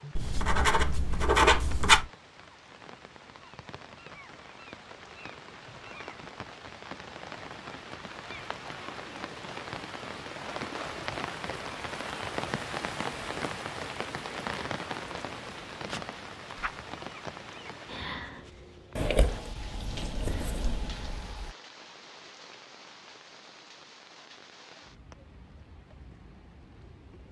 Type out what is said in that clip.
(no speech)